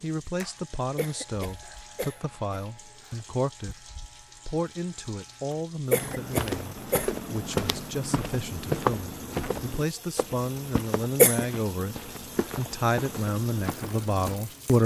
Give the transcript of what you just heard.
He replaced the pot on the stove, took the phial, and corked it, poured into it all the milk that remained, which was just sufficient to fill it. He placed the sponge and the linen rag over it, and tied it round the neck of the bottle.